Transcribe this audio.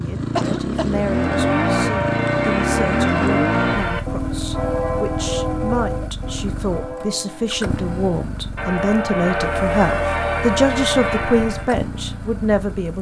that if Mary was received in a certain way upon the cross, which might, she thought, be sufficiently warmed and ventilated for her, the judges of the Queen's Bench would never be able